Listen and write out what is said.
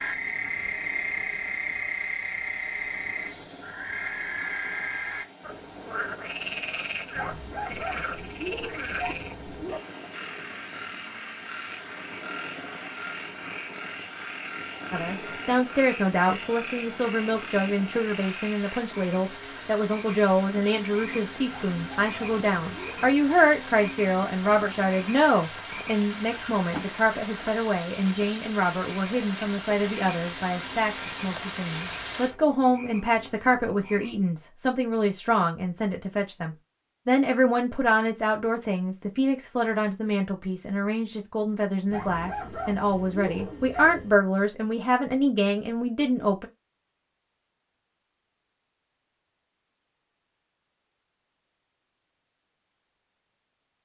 Downstairs, no doubt, collecting the silver milk jug and sugar basin and the punch ladle that was Uncle Joe's and Aunt Jerusha's teaspoon. I shall go down. "Are you hurt?" cried Cyril, and Robert shouted, "No!" And next moment the carpet had fled away, and Jane and Robert were hidden from the sight of the others by a stack of smoky chimneys. "Let's go home and patch the carpet with your Eatons, something really strong, and send it to fetch them." Then everyone put on its outdoor things, the phoenix fluttered onto the mantelpiece and arranged its golden feathers in the glass, and all was ready. "We aren't burglars, and we haven't any gang, and we didn't open